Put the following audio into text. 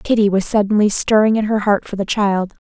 Pity was suddenly stirring in her heart for the child.